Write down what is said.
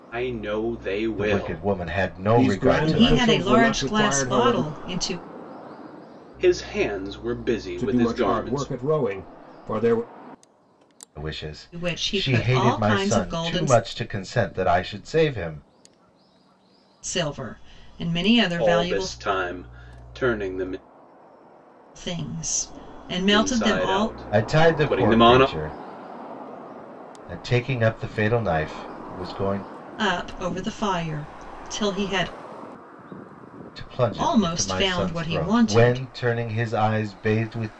I know they will. The wicked woman had no regard to He had a large glass bottle into... His hands were busy with his garments. Work at rowing, for there were wishes. Which she hated my son too much to consent that I should save him. Silver, and many other valuable... All this time, turning them... things, and melted them all... I tied the poor creature, and taking up the fatal knife, was going... up over the fire, till he had... to plunge almost found what he wanted. When, turning his eyes bathed with